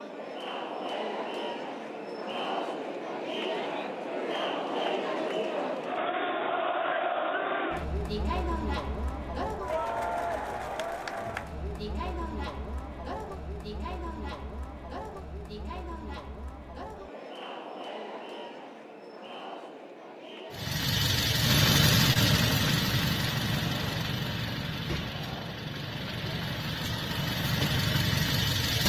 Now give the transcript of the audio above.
(no speech)